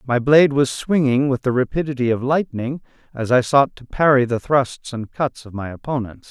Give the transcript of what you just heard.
My blade was swinging with the rapidity of lightning as I sought to parry the thrusts and cuts of my opponents.